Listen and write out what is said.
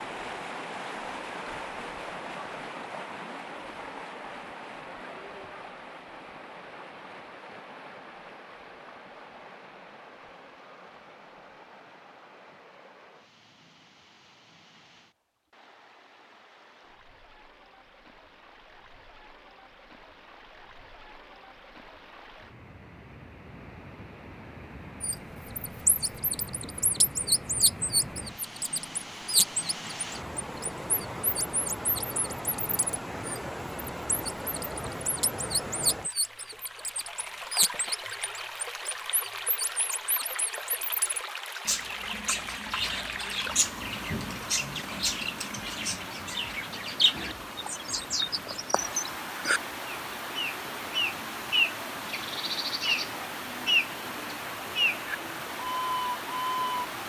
(no speech)